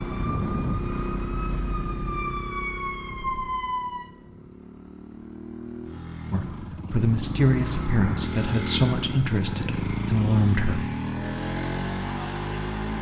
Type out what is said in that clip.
For the mysterious appearance that had so much interested and alarmed her.